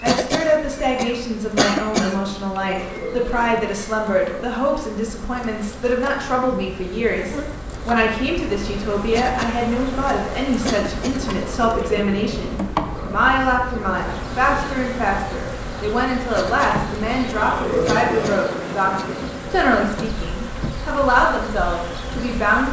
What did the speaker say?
I stirred up the stagnations of my own emotional life, the pride that has slumbered, the hopes and disappointments that have not troubled me for years. When I came to this utopia, I had no thought of any such intimate self-examination. Mile after mile, faster and faster, they went until at last the men dropped at the side of the road, exhausted, generally speaking, have allowed themselves to be bound